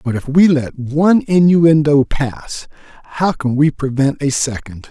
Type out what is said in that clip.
But if we let one innuendo pass, how can we prevent a second?